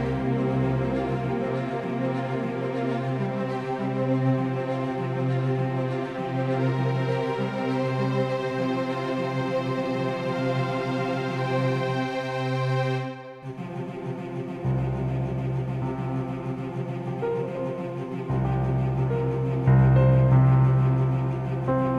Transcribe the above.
(no speech)